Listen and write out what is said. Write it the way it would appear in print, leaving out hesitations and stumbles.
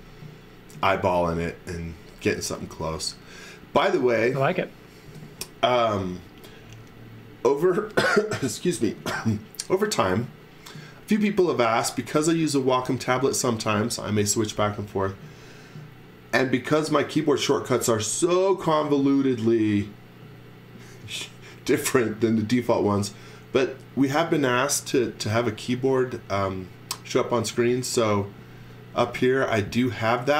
eyeballing it and getting something close. By the way, I like it. Excuse me, over time, a few people have asked, because I use a Wacom tablet sometimes, I may switch back and forth, and because my keyboard shortcuts are so convolutedly different than the default ones, but we have been asked to have a keyboard show up on screen. So up here I do have that.